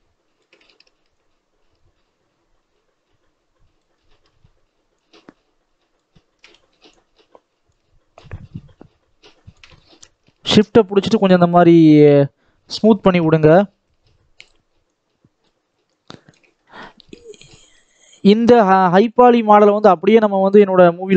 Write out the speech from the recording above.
ஷிஃப்ட்டை பிடிச்சிட்டு கொஞ்சம் அந்த மாதிரி ஸ்மூத் பண்ணி விடுங்க. இந்த ஹைபாலி மாடலை வந்து அப்படியே நம்ம வந்து என்னோட மூவியில்